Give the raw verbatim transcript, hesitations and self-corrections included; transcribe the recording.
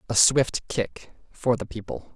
A swift kick for the people.